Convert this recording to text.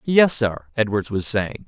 "Yes, sir," Edwards was saying.